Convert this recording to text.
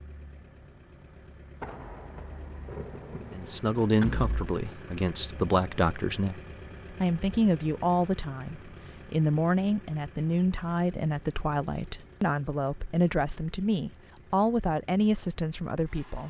and snuggled in comfortably against the Black Doctor's neck. I am thinking of you all the time, in the morning and at the noontide and at the twilight. An envelope and address them to me, all without any assistance from other people.